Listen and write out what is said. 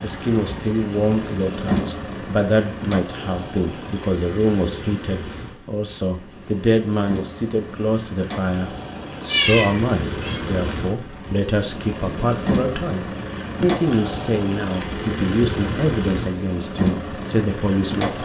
My skin was still warm a lot, but that might have been because the room was heated. Also, the dead man was seated close to the fire. So am I. Therefore, let us keep apart for a time. Anything you say now will be used in evidence against you, said the policeman.